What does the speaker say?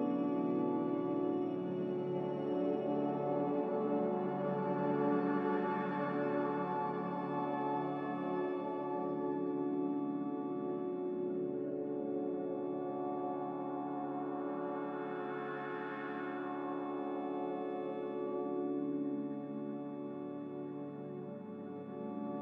(no speech)